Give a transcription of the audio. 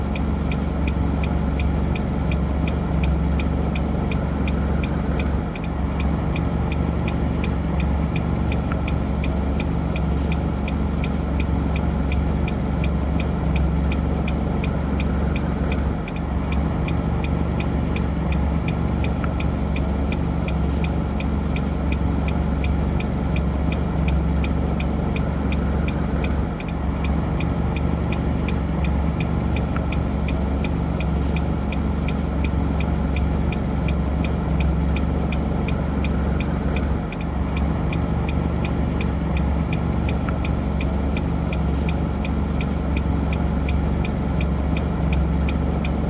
(no speech)